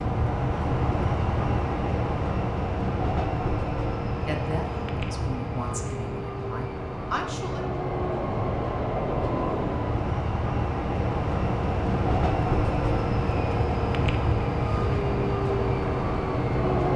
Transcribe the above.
Get that is when you want something, right? Actually.